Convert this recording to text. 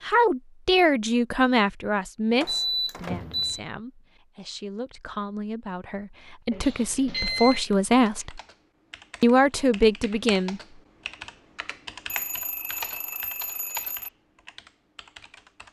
"How dared you come after us, miss?" demanded Sam, as she looked calmly about her and took a seat before she was asked. "You are too big to begin."